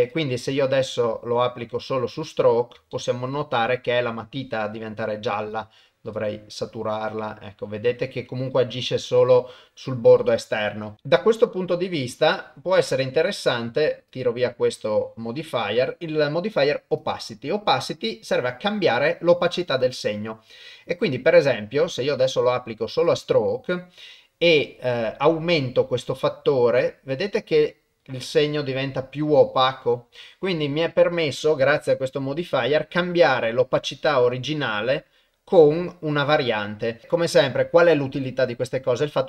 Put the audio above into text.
E quindi se io adesso lo applico solo su stroke, possiamo notare che è la matita a diventare gialla. Dovrei saturarla, ecco, vedete che comunque agisce solo sul bordo esterno. Da questo punto di vista può essere interessante, tiro via questo modifier, il modifier opacity. Opacity serve a cambiare l'opacità del segno e quindi per esempio se io adesso lo applico solo a stroke e aumento questo fattore, vedete che il segno diventa più opaco, quindi mi è permesso grazie a questo modifier cambiare l'opacità originale con una variante. Come sempre, qual è l'utilità di queste cose? Il fatto